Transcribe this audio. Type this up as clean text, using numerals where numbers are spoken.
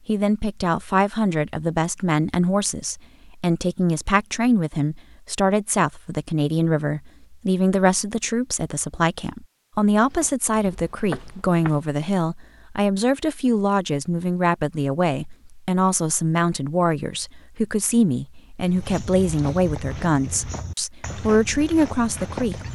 He then picked out 500 of the best men and horses, and taking his pack train with him, started south for the Canadian River, leaving the rest of the troops at the supply camp. On the opposite side of the creek, going over the hill, I observed a few lodges moving rapidly away, and also some mounted warriors, who could see me, and who kept blazing away with their guns. Were retreating across the creek